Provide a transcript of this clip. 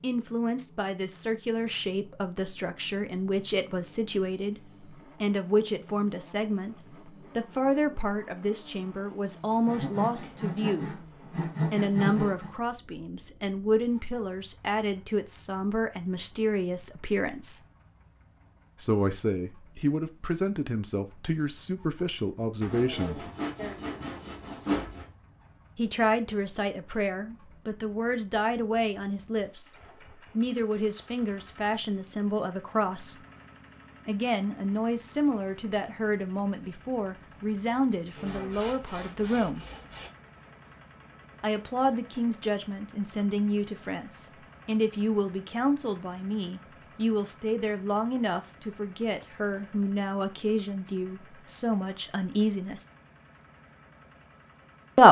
influenced by the circular shape of the structure in which it was situated, and of which it formed a segment, the farther part of this chamber was almost lost to view, and a number of crossbeams and wooden pillars added to its somber and mysterious appearance. So I say, he would have presented himself to your superficial observation. He tried to recite a prayer, but the words died away on his lips. Neither would his fingers fashion the symbol of a cross. Again, a noise similar to that heard a moment before resounded from the lower part of the room. I applaud the king's judgment in sending you to France, and if you will be counseled by me, you will stay there long enough to forget her who now occasions you so much uneasiness.